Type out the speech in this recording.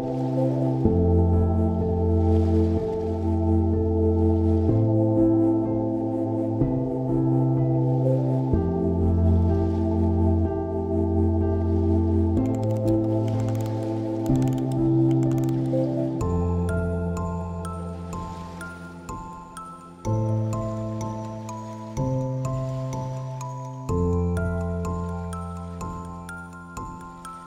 (no speech)